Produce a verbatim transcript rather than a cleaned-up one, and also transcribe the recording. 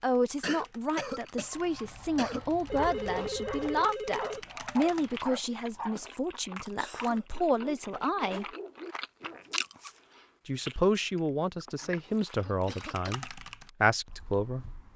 Oh, it is not right that the sweetest singer in all Birdland should be laughed at, merely because she has the misfortune to lack one poor little eye." "Do you suppose she will want us to say hymns to her all the time?" asked Clover.